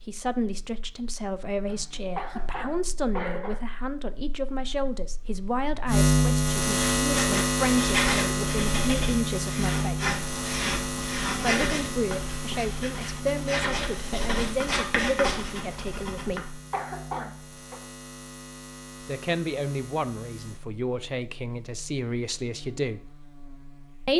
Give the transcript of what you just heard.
He suddenly stretched himself over his chair. He pounced on me with a hand on each of my shoulders. His wild eyes questioned me frantically within a few inches of my face. By looking through, I showed him as firmly as I could that I resented the liberty he had taken with me. There can be only one reason for your taking it as seriously as you do.